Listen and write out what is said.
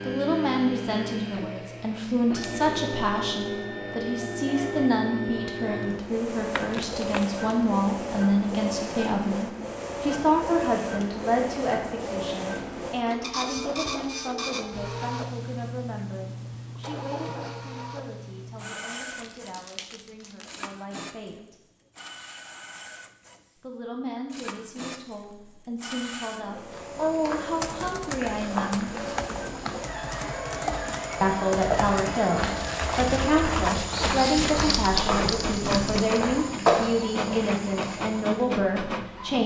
The little man resented her words, and flew into such a passion that he seized the nun, beat her, and threw her first against one wall and then against the other. She saw her husband led to execution, and, having given him from the window some token of remembrance, she waited with tranquillity till her own appointed hour should bring her to a like fate. The little man did as he was told, and soon called out, "Oh, how hungry I am!" Castle at Tower Hill, but the countess, dreading the compassion of the people for their youth, beauty, innocence, and noble birth, changed